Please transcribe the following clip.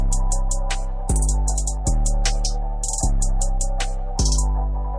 (no speech)